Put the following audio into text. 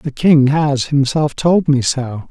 The king has himself told me so.